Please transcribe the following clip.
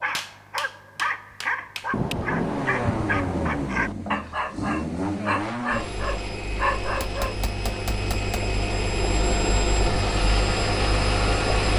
(no speech)